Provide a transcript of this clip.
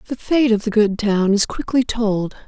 The fate of the good town is quickly told.